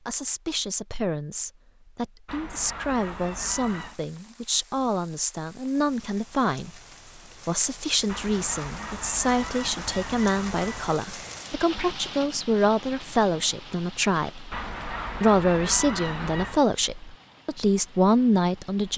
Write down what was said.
a suspicious appearance, that indescribable something which all understand and none can define, was sufficient reason that society should take a man by the collar. The Comprachicos were rather a fellowship than a tribe, rather a residuum than a fellowship. At least one night on the